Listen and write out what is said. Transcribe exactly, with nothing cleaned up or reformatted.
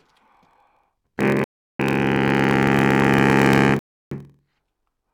(no speech)